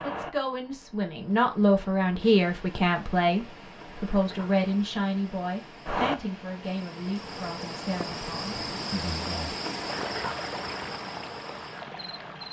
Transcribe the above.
"Let's go in swimming, not loaf around here if we can't play," proposed a red and shiny boy, panting for a game of leap frog in the scaring pond.